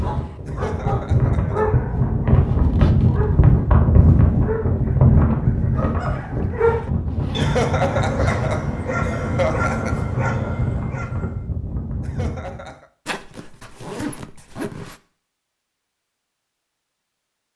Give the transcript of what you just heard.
(no speech)